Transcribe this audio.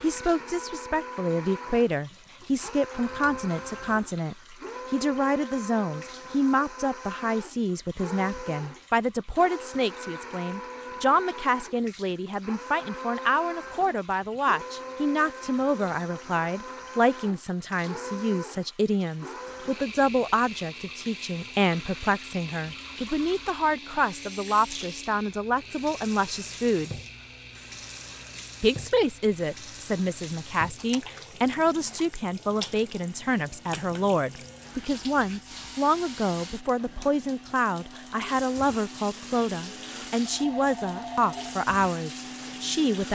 He spoke disrespectfully of the equator. He skipped from continent to continent. He derided the zones. He mopped up the high seas with his napkin. "By the deported snakes," he exclaimed, "John McCaskey and his lady have been fighting for an hour and a quarter by the watch." "He knocked him over," I replied, liking sometimes to use such idioms, with the double object of teaching and perplexing her. But beneath the hard crust of the lobsters found a delectable and luscious food. "Pig's face, is it?" said Mrs. McCaskey, and hurled a stewpan full of bacon and turnips at her lord. "Because once, long ago, before the poisoned cloud, I had a lover called Clodagh, and she was a talk for hours. She with